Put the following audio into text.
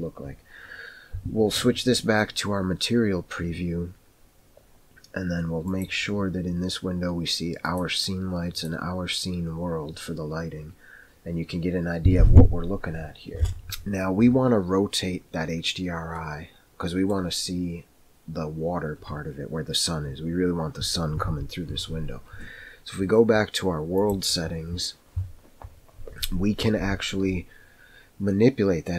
look like. We'll switch this back to our material preview, and then we'll make sure that in this window we see our scene lights and our scene world for the lighting, and you can get an idea of what we're looking at here. Now we want to rotate that HDRI because we want to see the water part of it where the sun is. We really want the sun coming through this window. So if we go back to our world settings, we can actually manipulate that